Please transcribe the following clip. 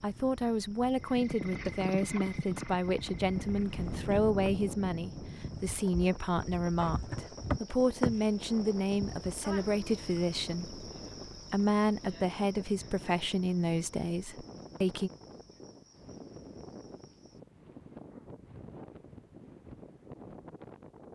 I thought I was well acquainted with the various methods by which a gentleman can throw away his money, the senior partner remarked. The porter mentioned the name of a celebrated physician, a man at the head of his profession in those days, taking